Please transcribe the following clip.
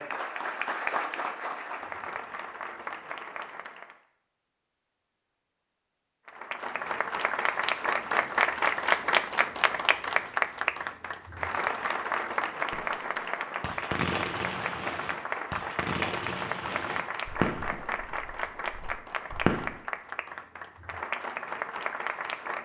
(no speech)